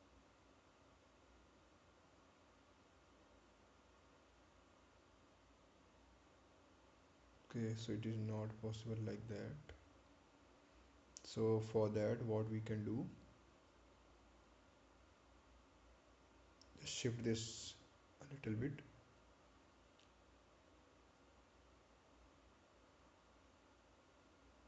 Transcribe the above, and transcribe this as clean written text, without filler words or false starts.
Okay, so it is not possible like that. So for that, what we can do, just shift this a little bit.